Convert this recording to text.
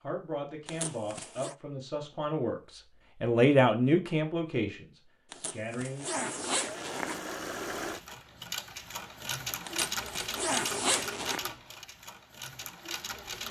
Hart brought the CAM boss up from the Susquehanna Works and laid out new camp locations, scattering